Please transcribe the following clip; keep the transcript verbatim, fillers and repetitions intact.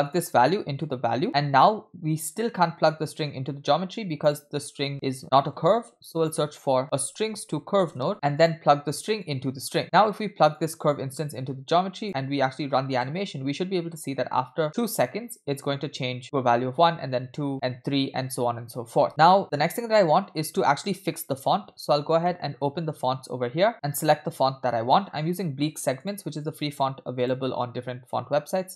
this value into the value, and now we still can't plug the string into the geometry because the string is not a curve. So we'll search for a strings to curve node and then plug the string into the string. Now if we plug this curve instance into the geometry and we actually run the animation, we should be able to see that after two seconds it's going to change to a value of one and then two and three and so on and so forth. Now the next thing that I want is to actually fix the font. So I'll go ahead and open the fonts over here and select the font that I want. I'm using Bleak Segments, which is the free font available on different font websites.